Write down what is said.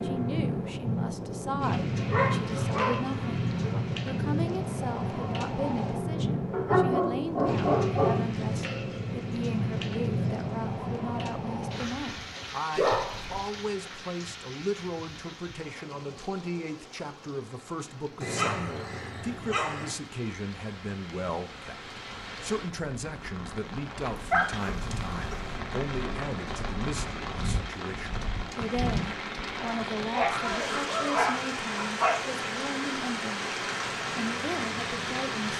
She knew she must decide, but she decided nothing. Her coming itself had not been a decision. She had lain down and had undressed, it being her belief that Ralph would not outlast the night. I always placed a literal interpretation on the 28th chapter of the first book of Samuel. Secret on this occasion had been well kept. Certain transactions that leaked out from time to time only added to the mystery of the situation. Today, one of the locks of the treacherous Maytime was warm and unburned, and the air had the brightness